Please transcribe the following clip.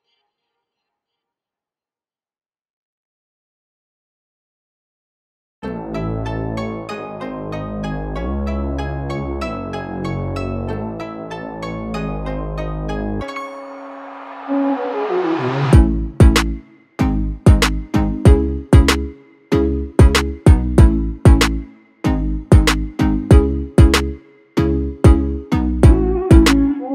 (no speech)